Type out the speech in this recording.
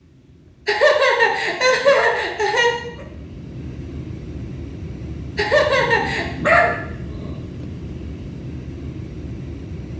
(no speech)